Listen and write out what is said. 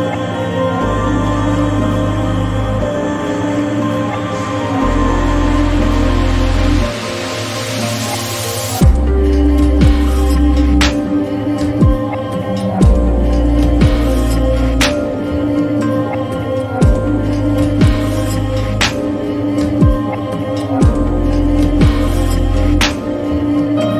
(no speech)